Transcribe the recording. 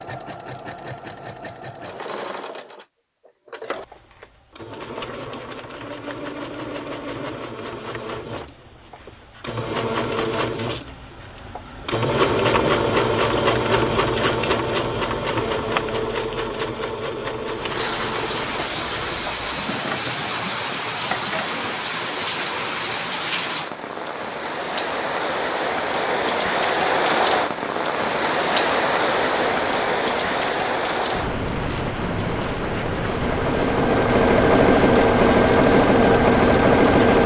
(no speech)